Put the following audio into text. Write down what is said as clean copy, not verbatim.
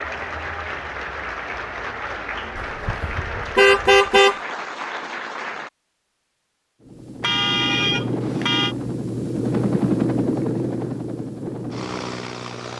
(no speech)